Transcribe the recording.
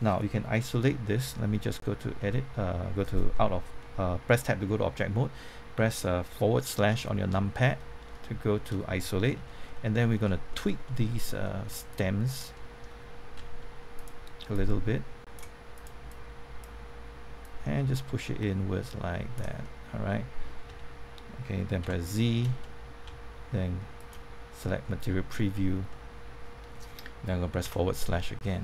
Now you can isolate this. Let me just go to edit, go to press tab to go to object mode, press / on your numpad to go to isolate, and then we're going to tweak these stems a little bit and just push it inwards like that. Alright, okay, then press Z, then select material preview, then I'm going to press / again.